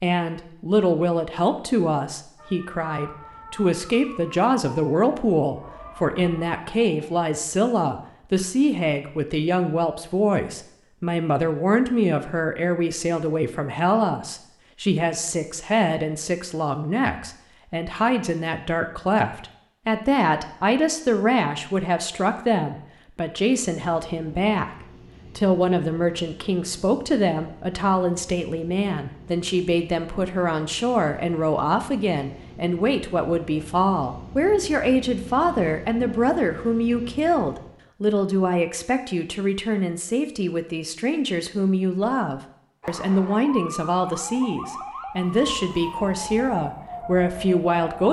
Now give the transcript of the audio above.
And little will it help to us, he cried, to escape the jaws of the whirlpool, for in that cave lies Scylla, the sea hag with the young whelp's voice. My mother warned me of her ere we sailed away from Hellas. She has 6 heads and 6 long necks, and hides in that dark cleft." At that, Idas the rash would have struck them, but Jason held him back, till one of the merchant kings spoke to them, a tall and stately man. Then she bade them put her on shore and row off again, and wait what would befall. "Where is your aged father and the brother whom you killed? Little do I expect you to return in safety with these strangers whom you love, and the windings of all the seas. And this should be Corcyra, where a few wild goats